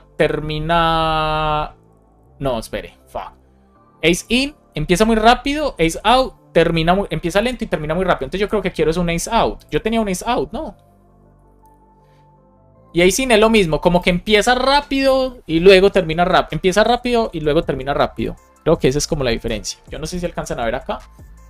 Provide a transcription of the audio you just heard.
termina... No, espere. Fuck. Ace in, empieza muy rápido. Ace out, empieza lento y termina muy rápido. Entonces yo creo que quiero es un ace out. Yo tenía un ace out, ¿no? Y ace in es lo mismo. Como que empieza rápido y luego termina rápido. Empieza rápido y luego termina rápido. Creo que esa es como la diferencia. Yo no sé si alcanzan a ver acá.